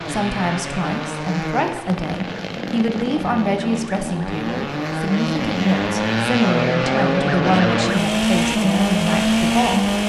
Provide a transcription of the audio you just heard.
Sometimes twice and thrice a day, he would leave on Reggie's dressing table significant notes similar in tone to the one which he had placed on the night before.